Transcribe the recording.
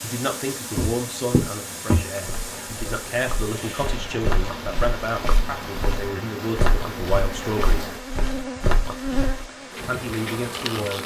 He did not think of the warm sun and of the fresh air. He did not care for the little cottage children that ran about and prattled when they were in the woods looking for wild strawberries. And he leaned against the wall